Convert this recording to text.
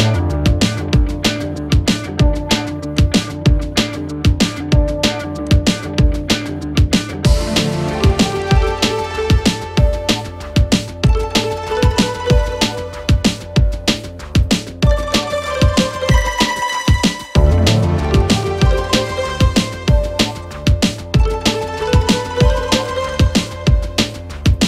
(no speech)